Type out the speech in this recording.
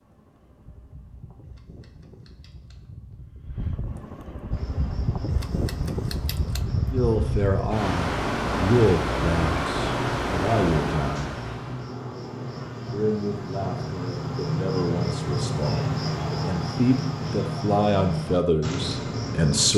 If there are good laughs while you're dying, bring with laughter that never once was fallen, and feet that fly on feathers, and